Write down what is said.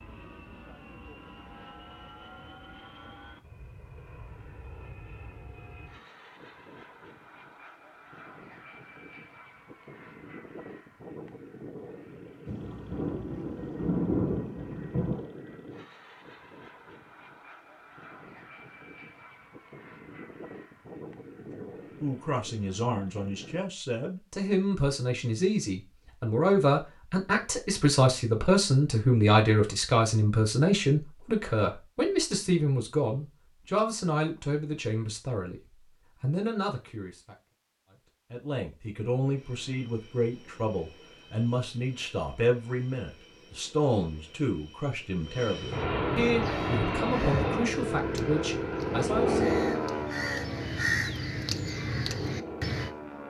who, crossing his arms on his chest, said, "To him, impersonation is easy, and moreover, an actor is precisely the person to whom the idea of disguise and impersonation would occur." When Mr. Stephen was gone, Jarvis and I looked over the chambers thoroughly, and then another curious fact. At length he could only proceed with great trouble, and must needs stop every minute. The stones, too, crushed him terribly. Here we had come upon the crucial fact which, as I was saying,